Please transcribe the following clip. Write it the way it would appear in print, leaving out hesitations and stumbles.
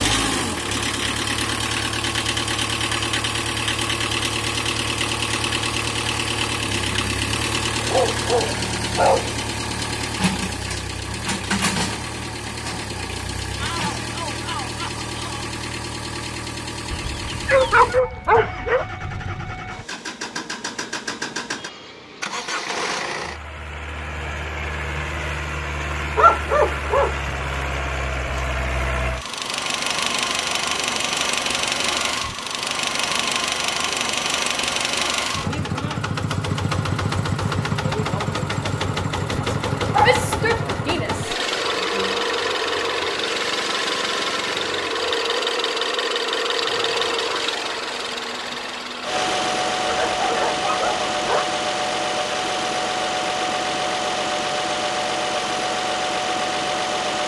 (no speech)